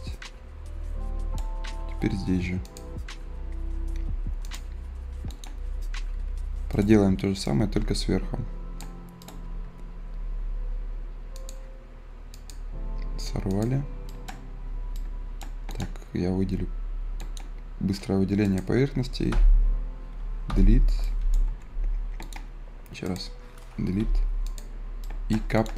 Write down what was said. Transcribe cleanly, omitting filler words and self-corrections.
Теперь здесь же. Проделаем то же самое, только сверху. Сорвали. Так, я выделю быстрое выделение поверхностей. Delete. Еще раз. Delete. И Cap